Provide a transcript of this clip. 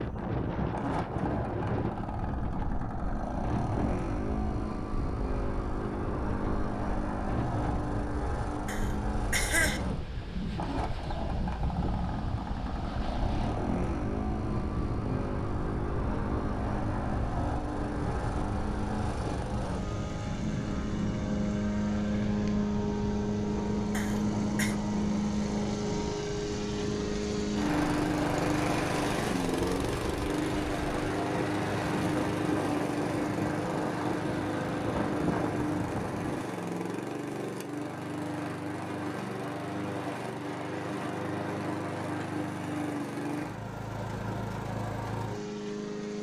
(no speech)